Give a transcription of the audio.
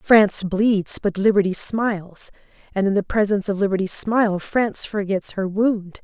France bleeds, but Liberty smiles. And in the presence of Liberty's smile, France forgets her wound.